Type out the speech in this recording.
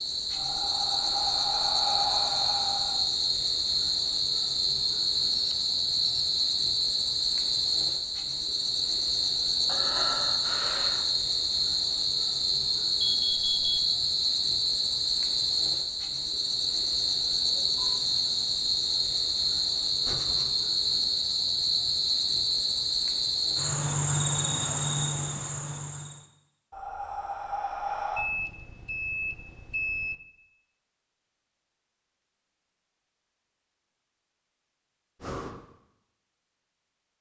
(no speech)